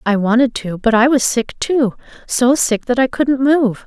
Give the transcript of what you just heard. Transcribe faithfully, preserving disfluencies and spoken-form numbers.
I wanted to, but I was sick too, so sick that I couldn't move.